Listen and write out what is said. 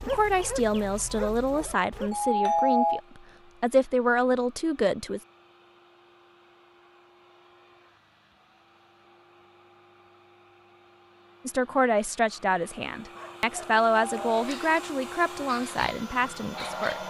Cordi Steel Mills stood a little aside from the city of Greenfield, as if they were a little too good to Mr. Cordi stretched out his hand. The next fellow as a goal, he gradually crept alongside and passed him with a spurt.